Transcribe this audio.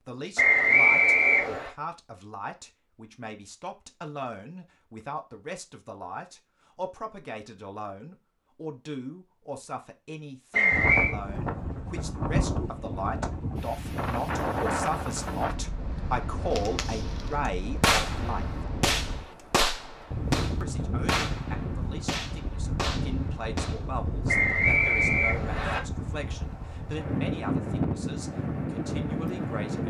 The least light, or part of light, which may be stopped alone without the rest of the light, or propagated alone, or do or suffer anything alone, which the rest of the light doth not or suffers not, I call a ray of light. Is it only at the least thickness of thin plates or bubbles that there is no manifest reflection, but at many other thicknesses continually greater